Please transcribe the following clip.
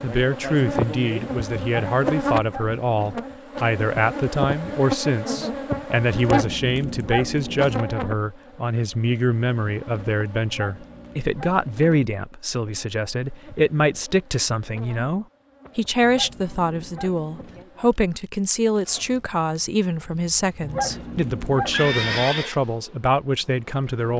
The bare truth, indeed, was that he had hardly thought of her at all, either at the time or since, and that he was ashamed to base his judgment of her on his meager memory of their adventure. "If it got very damp," Sylvie suggested, "it might stick to something, you know?" He cherished the thought of the duel, hoping to conceal its true cause even from his seconds. The poor children of all the troubles about which they had come to their